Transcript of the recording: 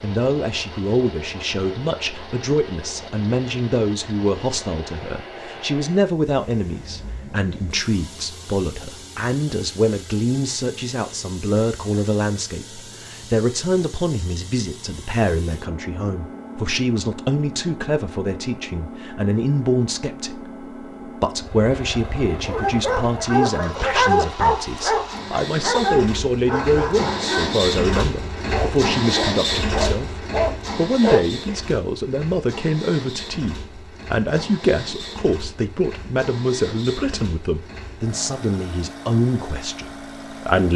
and though as she grew older she showed much adroitness in managing those who were hostile to her, she was never without enemies, and intrigues followed her. And as when a gleam searches out some blurred corner of a landscape, there returned upon him his visit to the pair in their country home, for she was not only too clever for their teaching and an inborn sceptic, but wherever she appeared she produced parties and passions of parties. I myself only saw Lady Rose once, so far as I remember, before she misconducted herself. For one day these girls and their mother came over to tea, and as you guess, of course, they brought Mademoiselle Le Breton with them. Then suddenly his own question. And